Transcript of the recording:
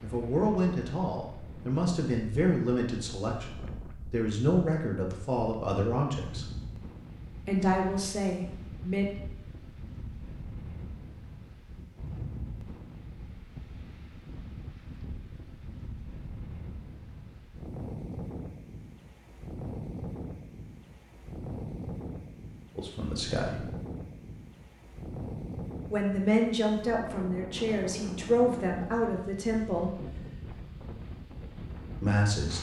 If a whirlwind at all, there must have been very limited selection. There is no record of the fall of other objects. And I will say, from the sky. When the men jumped up from their chairs, he drove them out of the temple. Masses